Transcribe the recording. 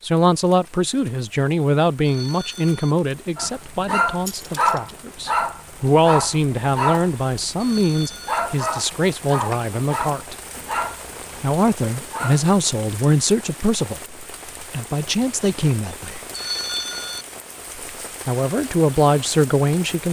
Sir Launcelot pursued his journey without being much incommoded except by the taunts of travelers, who all seemed to have learned by some means his disgraceful drive in the cart. Now Arthur and his household were in search of Percival, and by chance they came that way. However, to oblige Sir Gawain, she